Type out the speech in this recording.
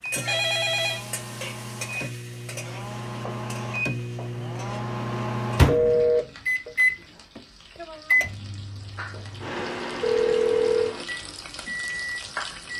(no speech)